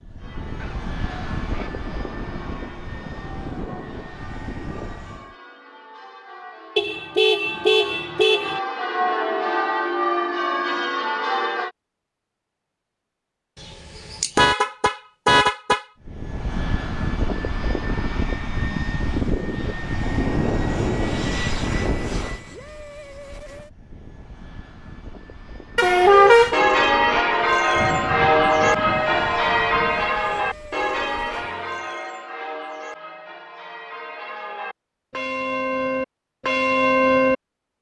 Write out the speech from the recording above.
(no speech)